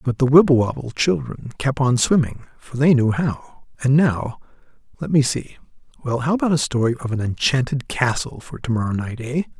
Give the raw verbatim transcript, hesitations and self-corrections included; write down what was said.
But the Wibblewobble children kept on swimming, for they knew how. And now, let me see. Well, how about a story of an enchanted castle for tomorrow night, eh?